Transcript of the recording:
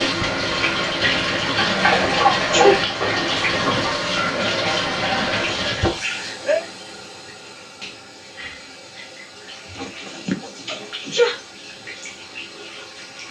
(no speech)